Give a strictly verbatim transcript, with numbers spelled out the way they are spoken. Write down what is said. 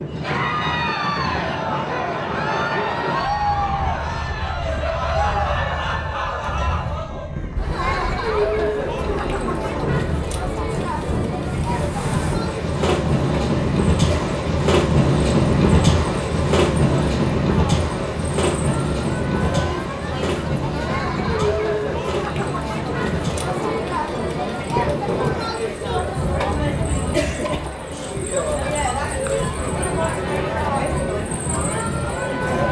(no speech)